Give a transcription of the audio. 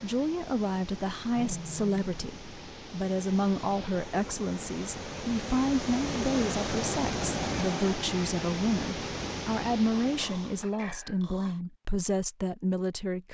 Julia arrived at the highest celebrity, but as among all her excellencies we find nowadays of her sex the virtues of a woman, our admiration is lost in blame. Possessed that military